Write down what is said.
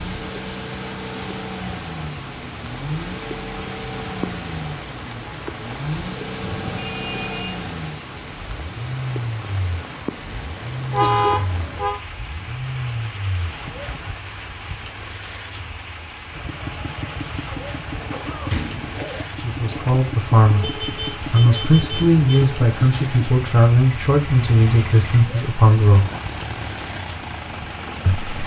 which was called the Farmer, and was principally used by country people travelling short intermediate distances upon the road.